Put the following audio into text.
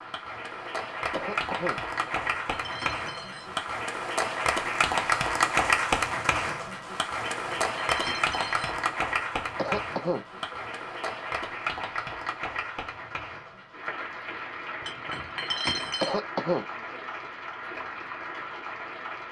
(no speech)